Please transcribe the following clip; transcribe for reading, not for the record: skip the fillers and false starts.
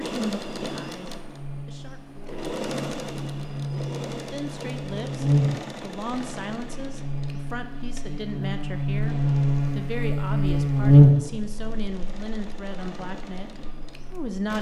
The sharp the thin straight lips, the long silences, the front piece that didn't match her hair, the very obvious parting that seemed sewn in with linen thread on black net. It was not